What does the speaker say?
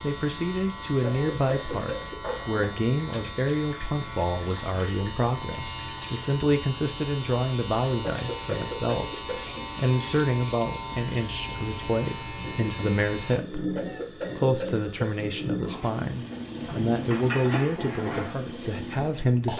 They proceeded to a nearby park, where a game of aerial punt ball was already in progress. It simply consisted in drawing the bowie knife from its belt, and inserting about an inch of its blade into the mare's hip, close to the termination of the spine, and that it will go near to break her heart to have him